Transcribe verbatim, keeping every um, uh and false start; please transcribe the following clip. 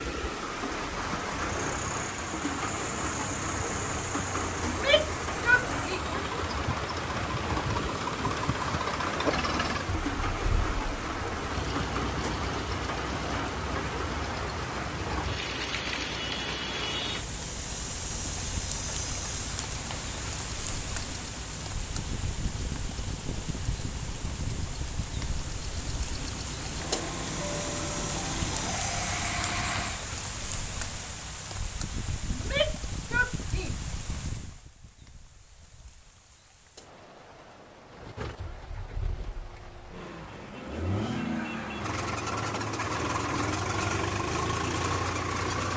(no speech)